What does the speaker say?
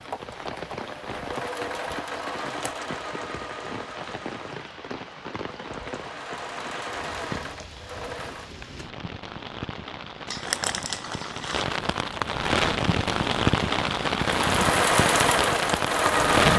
(no speech)